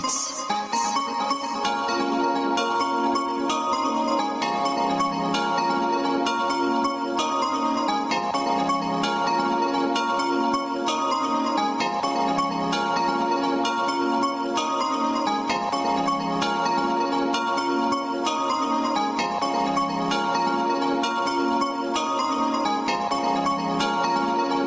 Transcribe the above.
(no speech)